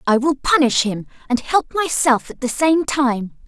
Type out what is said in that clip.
I will punish him and help myself at the same time.